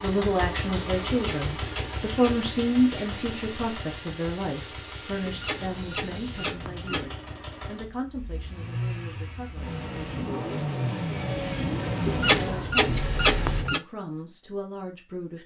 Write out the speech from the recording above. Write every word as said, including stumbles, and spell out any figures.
the little actions of their children, the former scenes and future prospects of their life, furnished them with many pleasant ideas, and the contemplation of Amelia's recovery gave rise to a curious and crumb to a large brood of